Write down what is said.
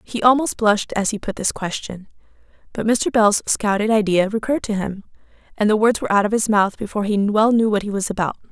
He almost blushed as he put this question, but Mr. Bell's scouted idea recurred to him, and the words were out of his mouth before he well knew what he was about.